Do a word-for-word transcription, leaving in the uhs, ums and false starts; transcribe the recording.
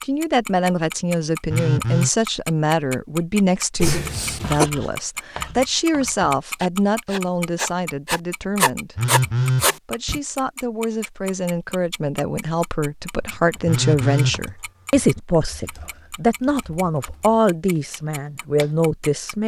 She knew that Madame Ratigno's opinion in such a matter would be next to valueless, that she herself had not alone decided but determined. But she sought the words of praise and encouragement that would help her to put heart into a venture. Is it possible that not one of all these men will notice me?